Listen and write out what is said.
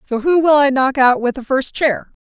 So who will I knock out with the first chair?